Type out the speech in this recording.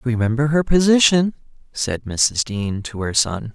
"Remember her position," said Mrs. Dean to her son.